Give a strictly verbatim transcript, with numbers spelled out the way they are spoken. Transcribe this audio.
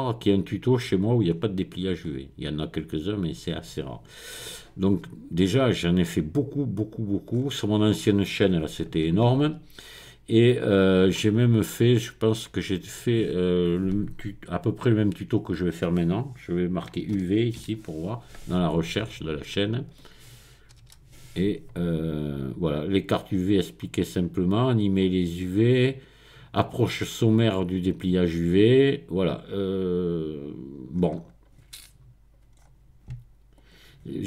Qu'il y a un tuto chez moi où il n'y a pas de dépliage U V. Il y en a quelques-uns, mais c'est assez rare. Donc déjà, j'en ai fait beaucoup, beaucoup, beaucoup. Sur mon ancienne chaîne, là, c'était énorme. Et euh, j'ai même fait, je pense que j'ai fait euh, le, à peu près le même tuto que je vais faire maintenant. Je vais marquer U V ici pour voir dans la recherche de la chaîne. Et euh, voilà, les cartes U V expliquées simplement, animer les U V, approche sommaire du dépliage U V, voilà. Euh, bon.